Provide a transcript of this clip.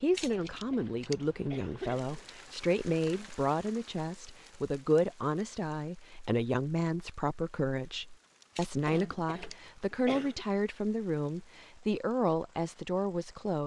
He's an uncommonly good-looking young fellow, straight-made, broad in the chest, with a good, honest eye, and a young man's proper courage. At 9 o'clock, the colonel retired from the room. The Earl, as the door was closed,